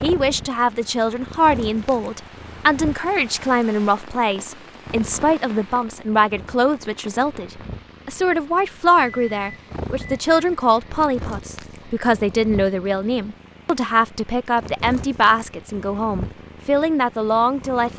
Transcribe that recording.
He wished to have the children hardy and bold, and encouraged climbing in rough place, in spite of the bumps and ragged clothes which resulted. A sort of white flower grew there, which the children called polypots, because they didn't know the real name. To have to pick up the empty baskets and go home, feeling that the long, delightful